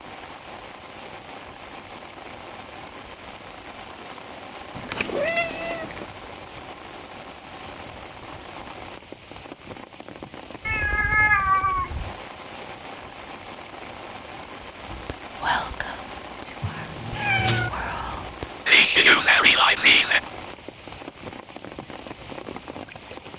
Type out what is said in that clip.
Welcome to our fairy world. This is Harry Light Season.